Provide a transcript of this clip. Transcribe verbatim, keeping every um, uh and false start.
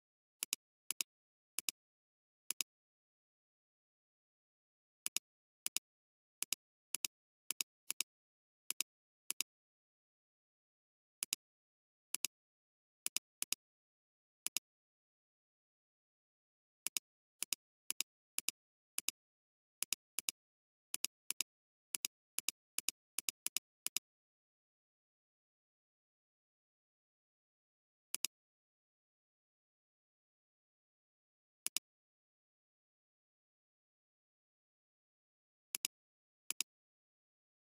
(no speech)